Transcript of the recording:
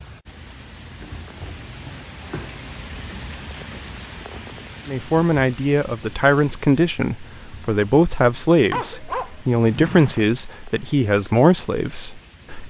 may form an idea of the tyrant's condition, for they both have slaves. The only difference is that he has more slaves.